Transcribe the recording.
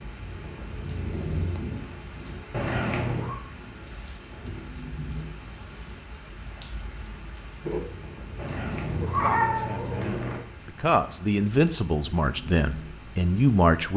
Because the Invincibles marched then, and you march with